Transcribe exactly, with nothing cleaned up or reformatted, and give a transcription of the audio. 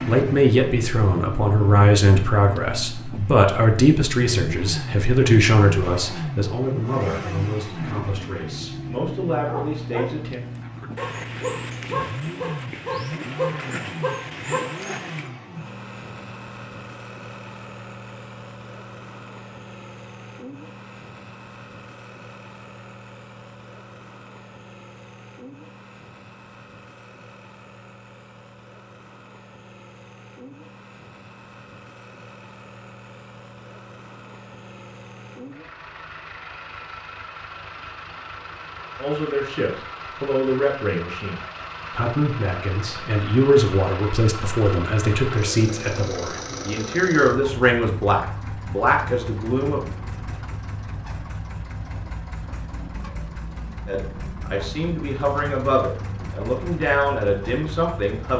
Light may yet be thrown upon her rise and progress, but our deepest researches have hitherto shown her to us as only the mother of a most accomplished race. Most elaborately staged attempt. Also their ships below the rep ray machine. Cotton, napkins, and ewers of water were placed before them as they took their seats at the board. The interior of this ring was black, black as the gloom of... I seemed to be hovering above it, and looking down at a dim something hovering